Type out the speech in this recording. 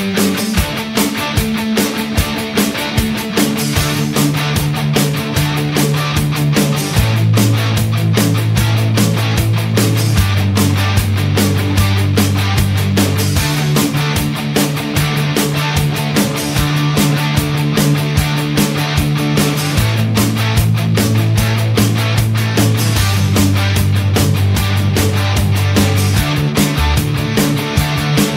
(no speech)